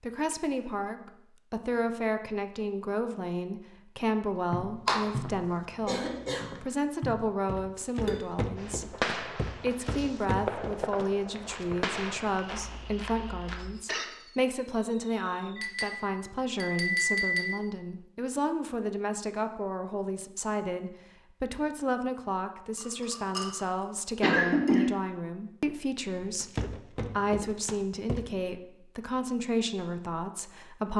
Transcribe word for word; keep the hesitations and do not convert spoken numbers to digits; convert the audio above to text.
The Crespany Park, a thoroughfare connecting Grove Lane, Camberwell, with Denmark Hill, presents a double row of similar dwellings. Its clean breath, with foliage of trees and shrubs in front gardens, makes it pleasant to the eye that finds pleasure in suburban London. It was long before the domestic uproar wholly subsided, but towards eleven o'clock the sisters found themselves together in the drawing room. Great features, eyes which seemed to indicate the concentration of her thoughts upon